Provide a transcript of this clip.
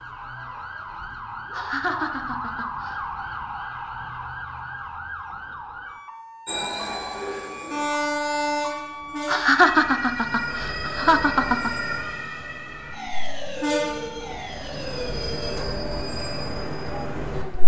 (no speech)